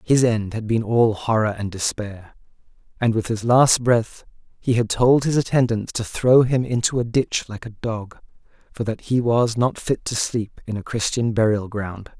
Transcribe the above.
His end had been all horror and despair, and with his last breath he had told his attendants to throw him into a ditch like a dog, for that he was not fit to sleep in a Christian burial ground.